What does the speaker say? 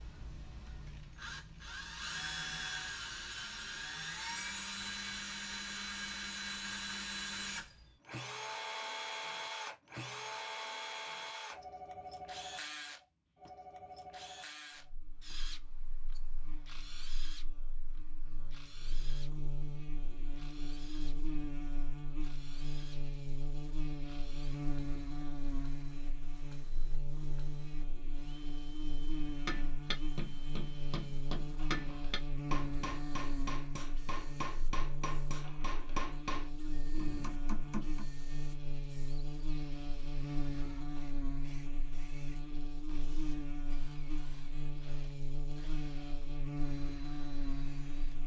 (no speech)